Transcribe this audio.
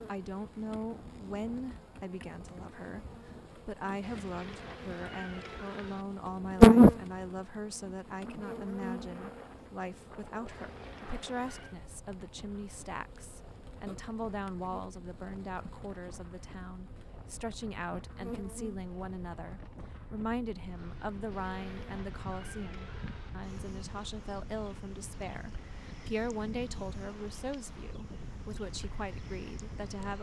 I don't know when I began to love her, but I have loved her and her alone all my life, and I love her so that I cannot imagine life without her. The picturesqueness of the chimney stacks and tumble-down walls of the burned-out quarters of the town, stretching out and concealing one another, reminded him of the Rhine and the Colosseum. And Natasha fell ill from despair. Pierre one day told her of Rousseau's view, with which he quite agreed, that to have